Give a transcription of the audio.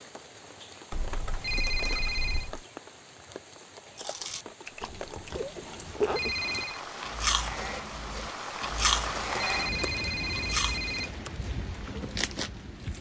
(no speech)